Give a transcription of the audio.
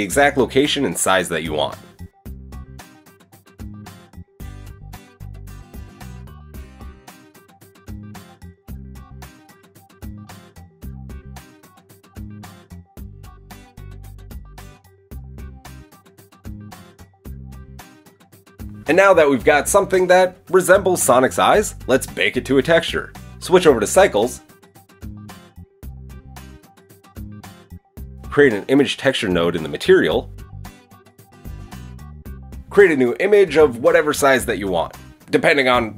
the exact location and size that you want. And now that we've got something that resembles Sonic's eyes, let's bake it to a texture. Switch over to Cycles, create an image texture node in the material, create a new image of whatever size that you want, depending on